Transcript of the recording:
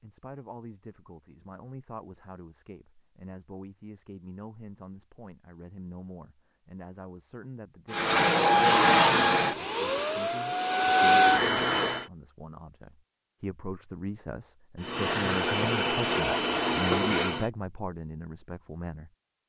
In spite of all these difficulties, my only thought was how to escape, and as Boethius gave me no hint on this point, I read him no more, and as I was certain that the on this one object. He approached the recess, and stretching out his hand, touched me, and immediately begged my pardon in a respectful manner.